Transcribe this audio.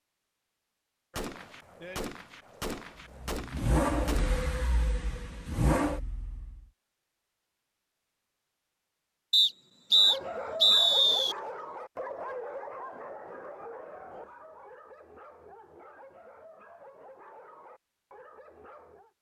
(no speech)